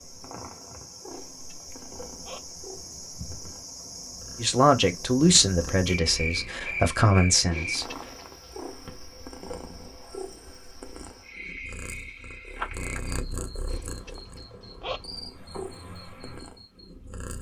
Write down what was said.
Use logic to loosen the prejudices of common sense.